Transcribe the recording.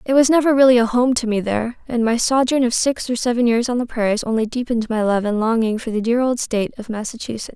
It was never really a home to me there, and my sojourn of 6 or 7 years on the prairies only deepened my love and longing for the dear old state of Massachusetts.